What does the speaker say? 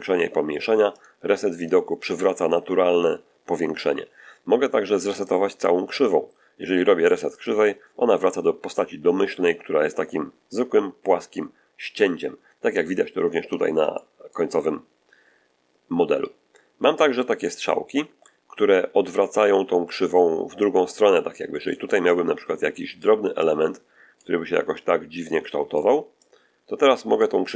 zwiększenie pomniejszenia. Reset widoku przywraca naturalne powiększenie. Mogę także zresetować całą krzywą. Jeżeli robię reset krzywej, ona wraca do postaci domyślnej, która jest takim zwykłym, płaskim ścięciem. Tak jak widać to również tutaj na końcowym modelu. Mam także takie strzałki, które odwracają tą krzywą w drugą stronę, tak jakby. Jeżeli tutaj miałbym na przykład jakiś drobny element, który by się jakoś tak dziwnie kształtował, to teraz mogę tą krzywą